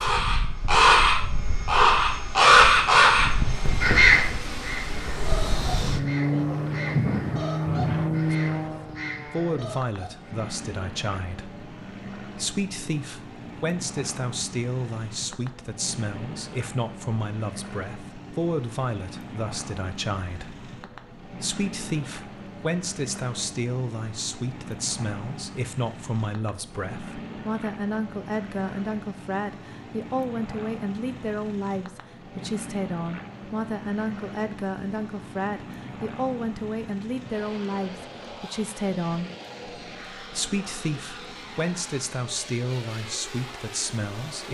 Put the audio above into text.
Forward, violet, thus did I chide. Sweet thief, whence didst thou steal thy sweet that smells, if not from my love's breath? Forward, violet, thus did I chide. Sweet thief, whence didst thou steal thy sweet that smells, if not from my love's breath? Mother and Uncle Edgar and Uncle Fred, they all went away and lived their own lives, but she stayed on. Mother and Uncle Edgar and Uncle Fred, they all went away and lived their own lives, but she stayed on. Sweet thief, whence didst thou steal thy sweet that smells,